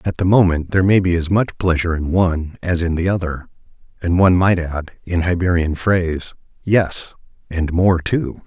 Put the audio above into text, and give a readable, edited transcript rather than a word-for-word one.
At the moment, there may be as much pleasure in one as in the other, and one might add, in Hibernian phrase, yes, and more too.